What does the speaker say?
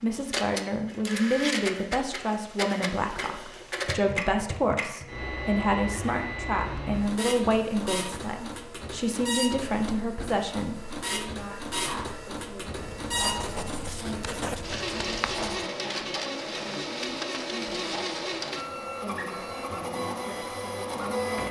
Mrs. Gardner was admittedly the best-dressed woman in Black Hawk, drove the best horse, and had a smart trap and a little white and gold sled. She seemed indifferent to her possession.